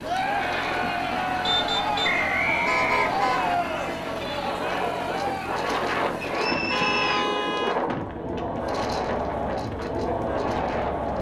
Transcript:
(no speech)